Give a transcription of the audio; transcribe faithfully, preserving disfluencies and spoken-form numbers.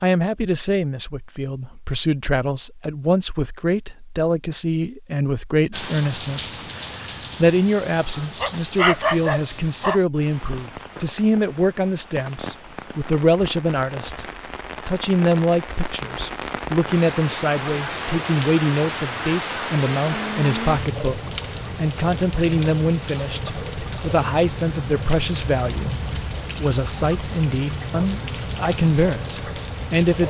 "I am happy to say, Miss Wickfield," pursued Traddles, at once with great delicacy and with great earnestness, "that in your absence Mister Wickfield has considerably improved. To see him at work on the stamps, with the relish of an artist, touching them like pictures, looking at them sideways, taking weighty notes of dates and amounts in his pocket book, and contemplating them when finished, with a high sense of their precious value, was a sight indeed un I can bear it. And if it